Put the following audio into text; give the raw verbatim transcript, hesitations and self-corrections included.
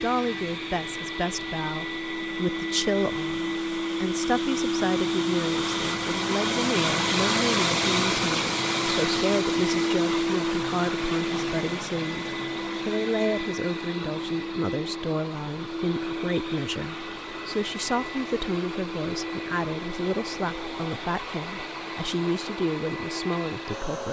Dolly gave Bess his best bow, with the chill on, and Stuffy subsided luxuriously, with his legs in the air, mumbling and licking his hand, so still that Missus Joe could not be hard upon his budding sleeve, for they lay at his over-indulgent mother's door-line in great measure. So she softened the tone of her voice, and added, with a little slap on the fat hand, as she used to do when it was small enough to pilfer,